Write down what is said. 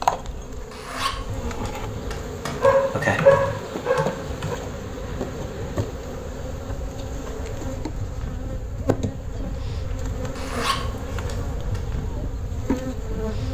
Okay.